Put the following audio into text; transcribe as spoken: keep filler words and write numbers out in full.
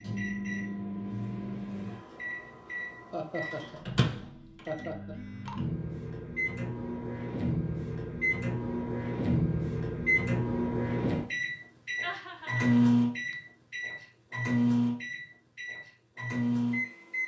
(no speech)